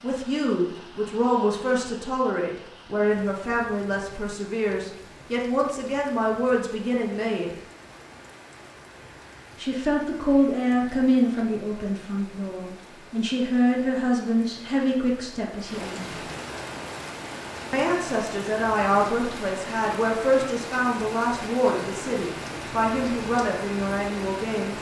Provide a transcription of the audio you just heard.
With you, which Rome was first to tolerate, wherein her family less perseveres, yet once again my words beginning made. She felt the cold air come in from the open front door, and she heard her husband's heavy quick step as he entered. My ancestors and I our birthplace had, where first is found the last ward of the city, by him who runneth in your annual game,